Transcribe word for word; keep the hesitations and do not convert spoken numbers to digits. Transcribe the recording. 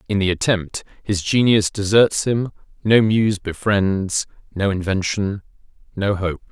In the attempt, his genius deserts him, no muse befriends, no invention, no hope.